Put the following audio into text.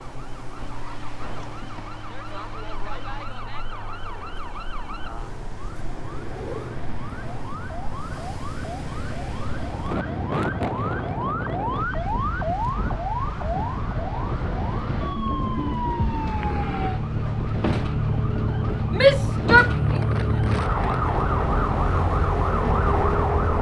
(no speech)